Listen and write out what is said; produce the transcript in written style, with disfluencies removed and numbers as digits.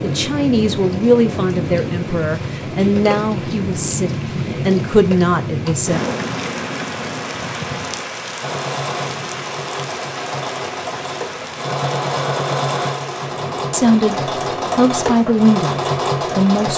The Chinese were really fond of their emperor, and now he was sick and could not, it was said. Sounded close by the window, the most